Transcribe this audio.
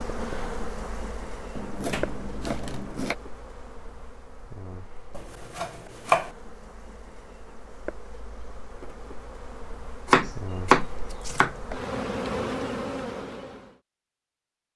(no speech)